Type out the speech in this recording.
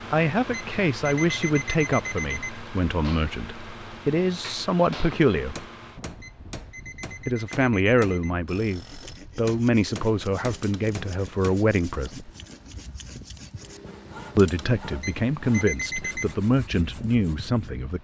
"I have a case I wish you would take up for me," went on the merchant. "It is somewhat peculiar. It is a family heirloom, I believe, though many suppose her husband gave it to her for a wedding present." The detective became convinced that the merchant knew something of the